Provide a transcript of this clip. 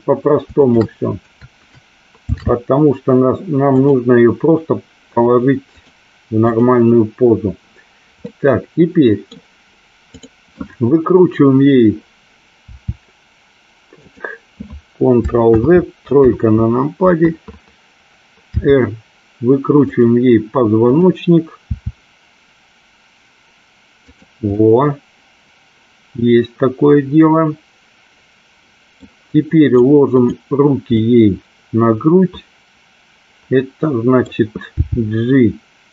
по-простому все. Потому что нам нужно ее просто положить в нормальную позу. Так, теперь выкручиваем ей Ctrl-Z, тройка на нампаде, R, выкручиваем ей позвоночник. Во, есть такое дело. Теперь ложим руки ей на грудь. Это значит G